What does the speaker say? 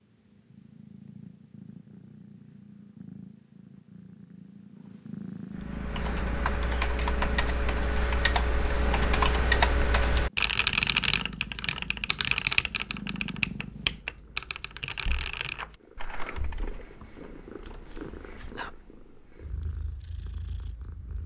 No.